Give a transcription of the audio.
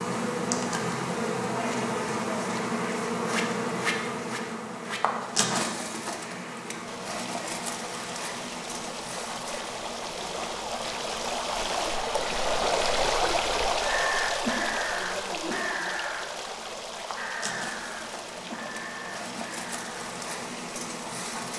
(no speech)